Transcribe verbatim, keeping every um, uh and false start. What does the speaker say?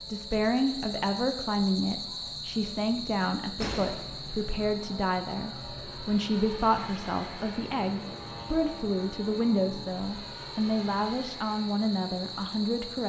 Despairing of ever climbing it, she sank down at the foot, prepared to die there. When she bethought herself of the eggs, bird flew to the window sill, and they lavished on one another a hundred caresses.